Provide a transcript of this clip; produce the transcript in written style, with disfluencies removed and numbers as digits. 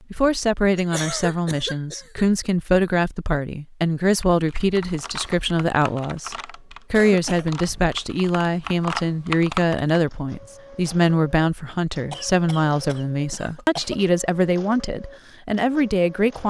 Before separating on our several missions, Coonskin photographed the party, and Griswold repeated his description of the outlaws. Couriers had been dispatched to Ely, Hamilton, Eureka, and other points. These men were bound for Hunter, 7 miles over the mesa. Much to eat as ever they wanted, and every day a great quantity